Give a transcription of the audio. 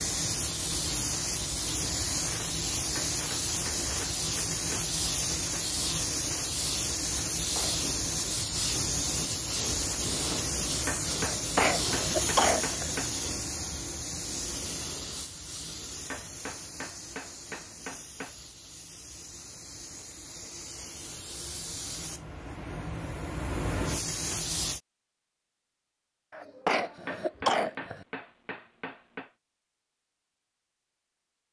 (no speech)